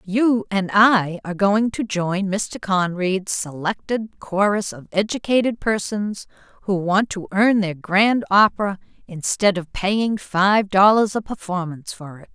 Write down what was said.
You and I are going to join Mr. Conread's selected chorus of educated persons who want to earn their grand opera instead of paying $5 a performance for it.